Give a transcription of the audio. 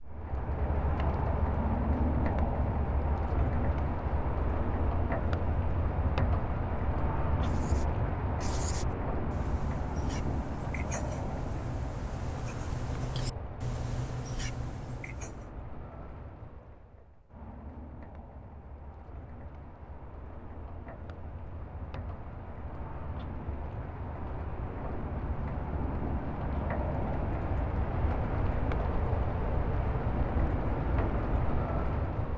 (no speech)